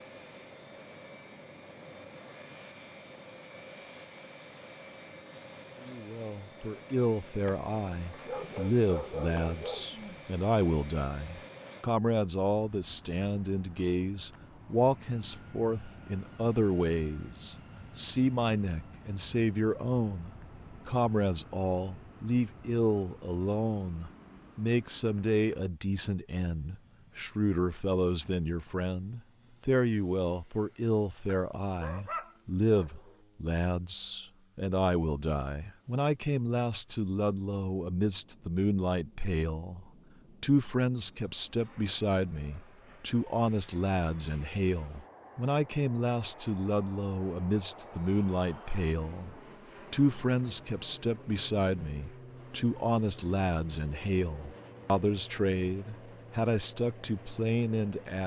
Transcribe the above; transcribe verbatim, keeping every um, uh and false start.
Well, for ill fare I. Live, lads, and I will die. Comrades all that stand and gaze, walk henceforth in other ways. See my neck and save your own. Comrades all, leave ill alone. Make some day a decent end, shrewder fellows than your friend. Fare you well, for ill fare I. Live, lads, and I will die. When I came last to Ludlow amidst the moonlight pale, two friends kept step beside me, two honest lads and hale. When I came last to Ludlow amidst the moonlight pale, two friends kept step beside me, two honest lads and hale. Father's trade, had I stuck to plain and